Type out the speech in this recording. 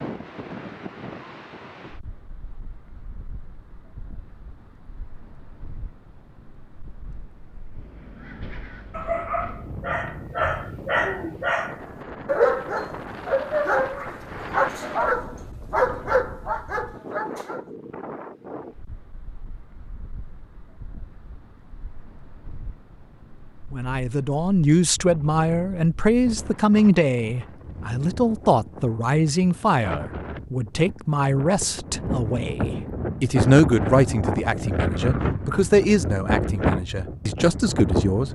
When I the dawn used to admire and praise the coming day, I little thought the rising fire would take my rest away. It is no good writing to the acting manager because there is no acting manager. It's just as good as yours.